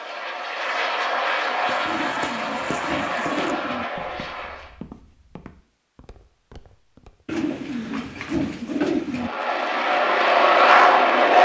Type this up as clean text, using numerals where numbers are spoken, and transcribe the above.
(no speech)